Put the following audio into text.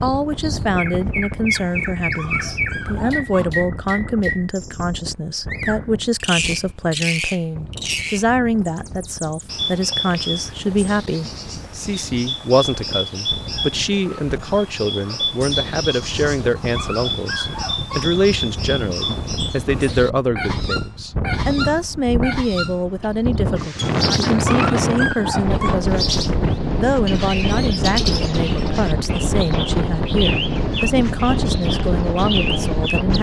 all which is founded in a concern for happiness, the unavoidable concomitant of consciousness, that which is conscious of pleasure and pain, desiring that self that is conscious should be happy. Cece wasn't a cousin, but she and the Carr children were in the habit of sharing their aunts and uncles, and relations generally, as they did their other good things. And thus may we be able, without any difficulty, to conceive the same person at the resurrection, though in a body not exactly in neighbor parts the same which he had here, the same consciousness going along with the soul that